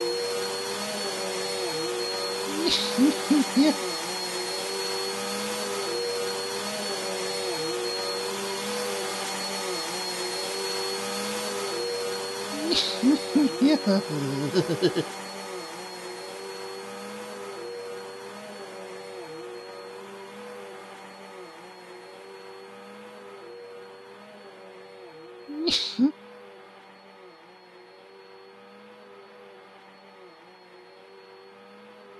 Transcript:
(no speech)